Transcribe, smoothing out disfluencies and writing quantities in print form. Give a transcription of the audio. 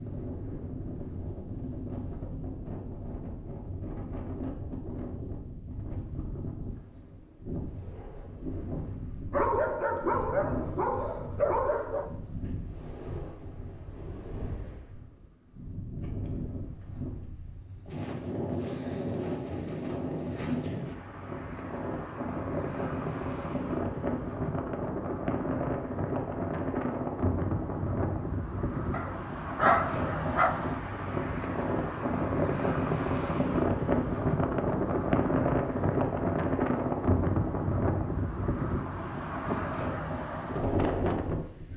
(no speech)